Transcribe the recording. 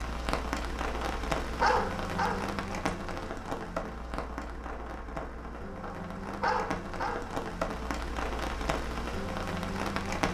(no speech)